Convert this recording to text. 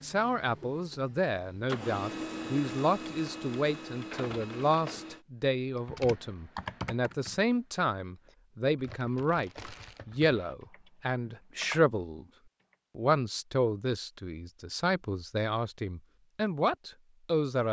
Sour apples are there, no doubt, whose lot is to wait until the last day of autumn, and at the same time they become ripe, yellow, and shriveled. Once told this to his disciples, they asked him, "And what, O Zarathustra,